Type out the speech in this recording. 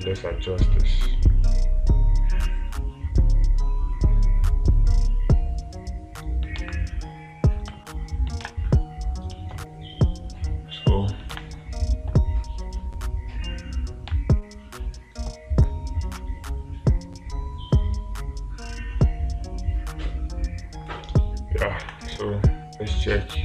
Let's adjust this. So yeah, so let's check.